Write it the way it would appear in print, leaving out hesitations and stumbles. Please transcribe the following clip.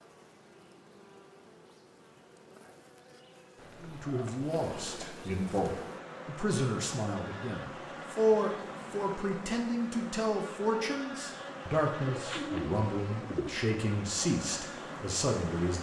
To have lost in Vault. The prisoner smiled again. For pretending to tell fortunes? Darkness, the rumbling, and shaking ceased as suddenly as